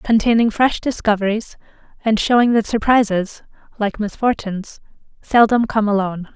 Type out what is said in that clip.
containing fresh discoveries and showing that surprises, like misfortunes, seldom come alone.